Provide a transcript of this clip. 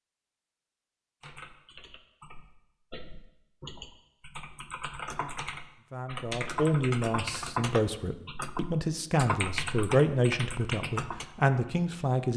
Vanguard, all new masts and bowsprit. Treatment is scandalous for a great nation to put up with, and the King's flag is